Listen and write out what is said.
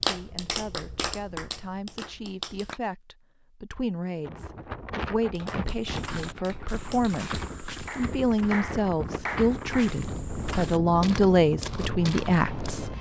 tree, and feather together at times achieve the effect, between raids, of waiting impatiently for a performance, and feeling themselves ill-treated by the long delays between the acts.